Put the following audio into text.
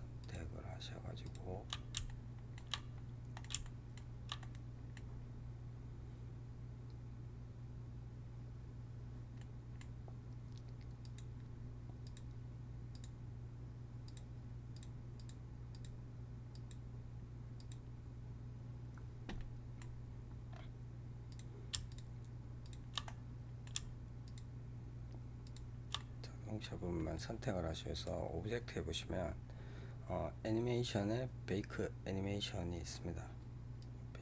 선택을 하셔가지고 자동차 부분만 선택을 하셔서 오브젝트 해보시면 애니메이션에 베이크 애니메이션이 있습니다.